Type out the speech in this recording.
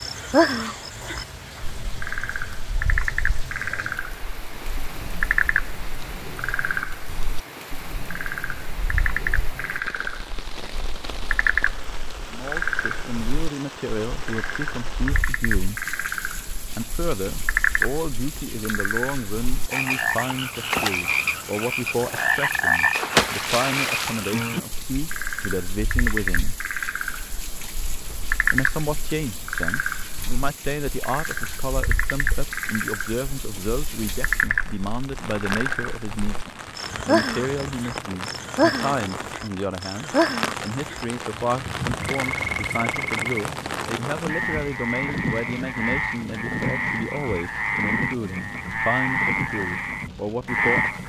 Most continuity material to appear confused the dune. And further, all beauty is in the long run only fineness of hue, or what we call expression, the final accommodation of each to that vision within. In a somewhat changed sense, we might say that the art of the scholar is summed up in the observance of those rejections demanded by the nature of his movement. The material he must be. In science, on the other hand, in history, so far conformed to scientific rule, it has a literary domain where the imagination may be thought to be always, and including, fineness of truth, or what we call